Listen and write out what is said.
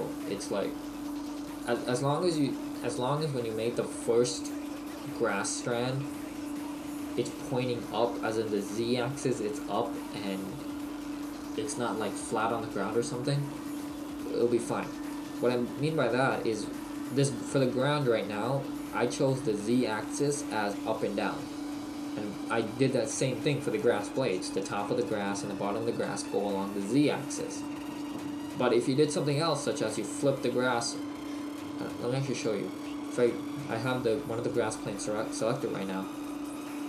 it's like as long as when you make the first grass strand, it's pointing up, as in the z-axis, it's up, and it's not like flat on the ground or something, it'll be fine. What I mean by that is, this for the ground right now, I chose the z-axis as up and down, and I did that same thing for the grass blades. The top of the grass and the bottom of the grass go along the z-axis. But if you did something else, such as you flip the grass, let me actually show you. I have one of the grass planes selected right now.